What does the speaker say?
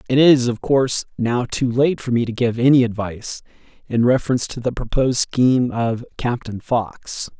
It is, of course, now too late for me to give any advice in reference to the proposed scheme of Captain Fox.